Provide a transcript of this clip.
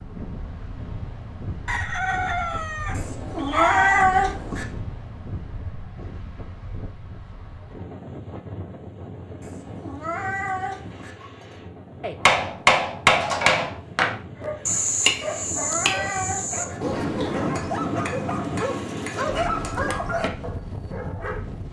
(no speech)